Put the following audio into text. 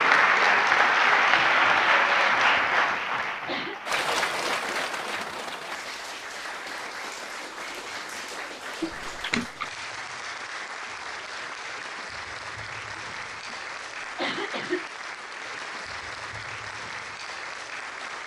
(no speech)